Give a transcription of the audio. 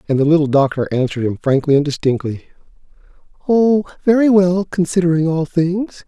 And the little doctor answered him frankly and distinctly, "Oh, very well, considering all things.